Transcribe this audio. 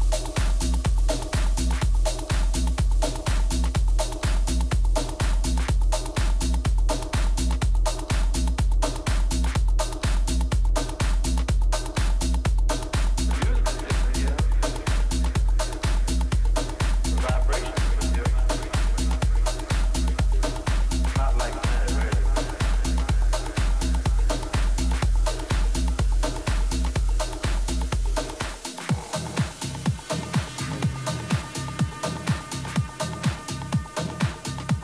(no speech)